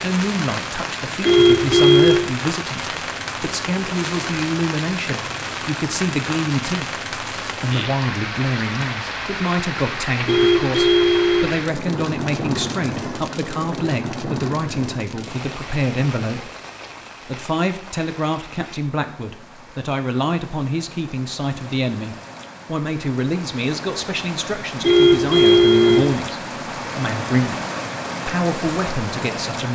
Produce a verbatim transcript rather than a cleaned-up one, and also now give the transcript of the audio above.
No moonlight touched the features of this unearthly visitant, but scantly was the illumination. You could see the gleaming teeth and the wildly glaring eyes. It might have got tangled, of course, but they reckoned on it making straight up the carved leg of the writing table for the prepared envelope. At five telegraphed Captain Blackwood that I relied upon his keeping sight of the enemy. My mate who relieves me has got special instructions to keep his eye open in the mornings. A man grinned. Powerful weapon to get such a